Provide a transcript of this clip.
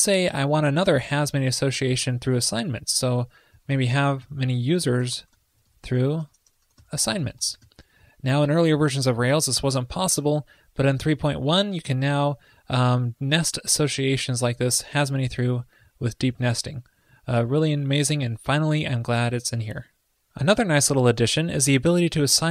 say I want another has many association through assignments. So maybe have many users through assignments. Now in earlier versions of Rails, this wasn't possible, but in 3.1, you can now nest associations like this, has many through, with deep nesting. Really amazing, and finally, I'm glad it's in here. Another nice little addition is the ability to assign